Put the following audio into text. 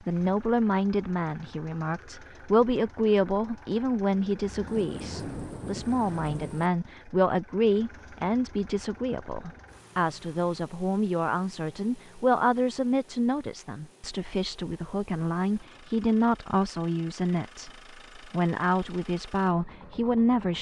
"The nobler-minded man," he remarked, "will be agreeable even when he disagrees. The small-minded man will agree and be disagreeable. As to those of whom you are uncertain, will others submit to notice them?" Mr. fished with hook and line. He did not also use a net. When out with his bow, he would never